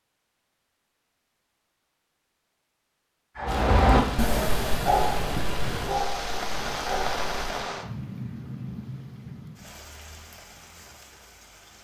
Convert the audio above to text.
(no speech)